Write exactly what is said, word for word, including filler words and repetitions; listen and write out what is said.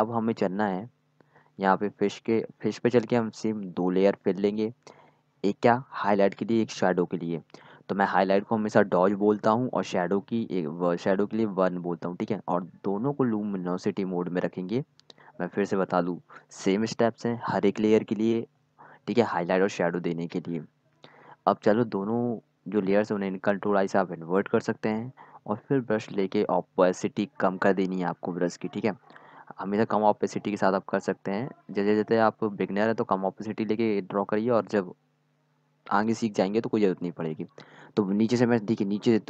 अब हमें चलना है यहाँ पे फिश के फिश पे चल के हम सेम दो लेयर फिर लेंगे, एक क्या हाईलाइट के लिए, एक शैडो के लिए। तो मैं हाईलाइट को हमेशा डॉज बोलता हूँ और शैडो की एक शैडो के लिए वन बोलता हूँ, ठीक है। और दोनों को लुमिनोसिटी मोड में रखेंगे। मैं फिर से बता दूँ, सेम स्टेप्स हैं हर एक लेयर के लिए, ठीक है, हाईलाइट और शैडो देने के लिए। अब चलो दोनों जो लेयर्स हैं उन्हें कंट्रोल आई से आप इन्वर्ट कर सकते हैं और फिर ब्रश लेके ऑपेसिटी कम कर देनी है आपको ब्रश की, ठीक है। हमेशा कम ऑपेसिटी के साथ आप कर सकते हैं। जैसे जैसे आप बिगनर है तो कम ऑपेसिटी लेके ड्रॉ करिए और जब आगे सीख जाएंगे तो कोई ज़रूरत नहीं पड़ेगी। तो नीचे से मैं देखिए नीचे